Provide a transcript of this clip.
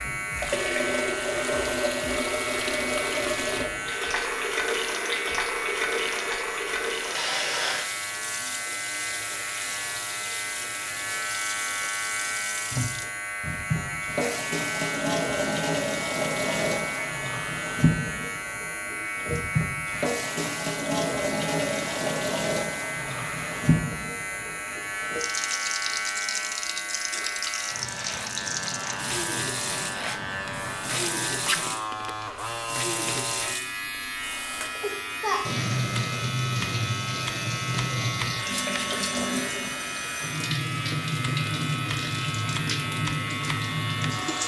(no speech)